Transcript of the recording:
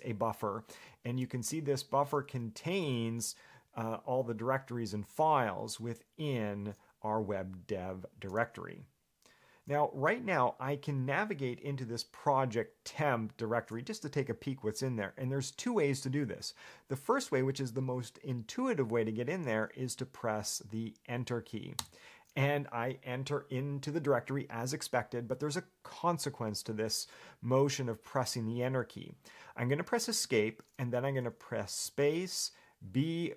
a buffer, and you can see this buffer contains all the directories and files within our web dev directory. Now, right now, I can navigate into this project temp directory just to take a peek what's in there. And there's two ways to do this. The first way, which is the most intuitive way to get in there, is to press the Enter key. And I enter into the directory as expected, but there's a consequence to this motion of pressing the Enter key. I'm going to press Escape, and then I'm going to press space, B